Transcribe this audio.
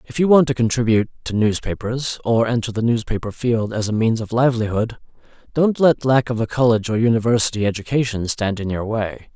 If you want to contribute to newspapers or enter the newspaper field as a means of livelihood, don't let lack of a college or university education stand in your way.